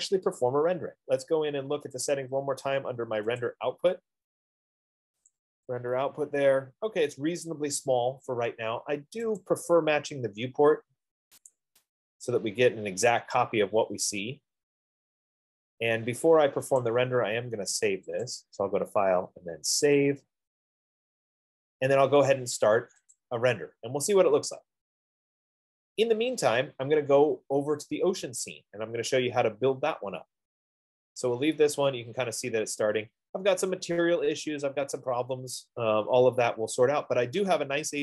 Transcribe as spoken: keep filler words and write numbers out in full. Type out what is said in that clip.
actually perform a rendering. Let's go in and look at the settings one more time under my render output. Render output there. Okay, it's reasonably small for right now. I do prefer matching the viewport so that we get an exact copy of what we see. And before I perform the render, I am going to save this. So I'll go to File and then Save. And then I'll go ahead and start a render, and we'll see what it looks like. In the meantime, I'm going to go over to the ocean scene, and I'm going to show you how to build that one up. So we'll leave this one. You can kind of see that it's starting. I've got some material issues. I've got some problems. Um, all of that we'll sort out, but I do have a nice